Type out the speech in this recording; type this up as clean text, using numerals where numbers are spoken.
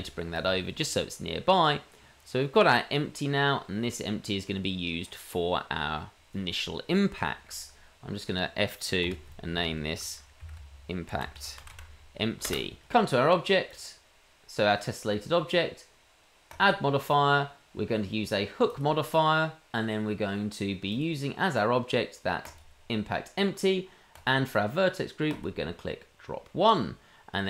to bring that over just so it's nearby. So we've got our empty now, and this empty is going to be used for our initial impacts. I'm just going to F2 and name this impact empty. Come to our object, so our tessellated object, add modifier, we're going to use a hook modifier, and then we're going to be using as our object that impact empty, and for our vertex group we're going to click drop 1, and